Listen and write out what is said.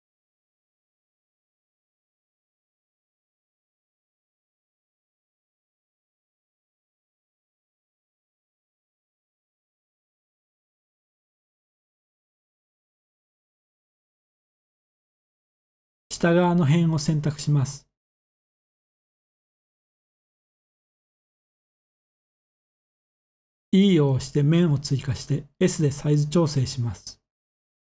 下側の辺を選択します。E を押して面を追加して S でサイズ調整します。